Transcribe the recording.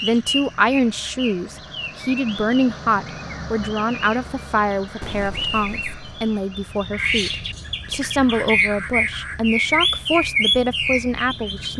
Then 2 iron shoes, heated burning hot, were drawn out of the fire with a pair of tongs and laid before her feet. She stumbled over a bush, and the shock forced the bit of poisoned apple which